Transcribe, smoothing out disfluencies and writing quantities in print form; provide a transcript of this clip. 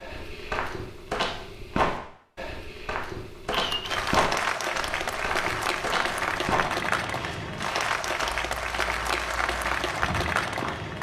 (no speech)